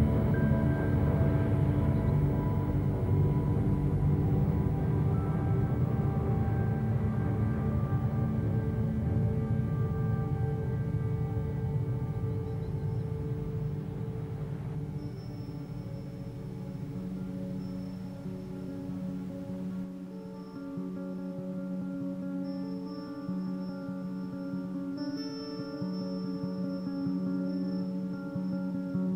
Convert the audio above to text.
(no speech)